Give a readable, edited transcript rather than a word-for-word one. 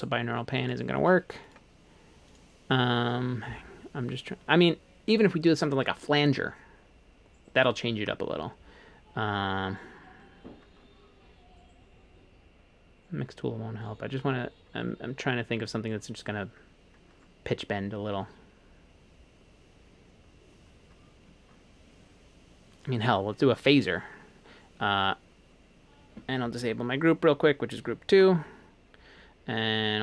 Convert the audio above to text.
So binaural pan isn't going to work. I'm just trying. I mean, even if we do something like a flanger, that'll change it up a little. Mix tool won't help. I just want to. I'm trying to think of something that's just going to pitch bend a little. I mean, hell, let's do a phaser. And I'll disable my group real quick, which is group 2. And